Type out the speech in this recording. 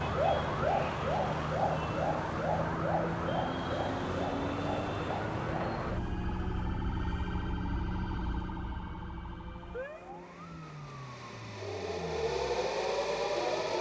(no speech)